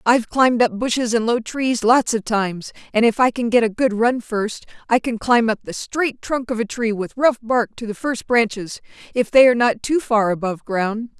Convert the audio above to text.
I've climbed up bushes and low trees lots of times, and if I can get a good run first, I can climb up the straight trunk of a tree with rough bark to the first branches, if they are not too far above ground.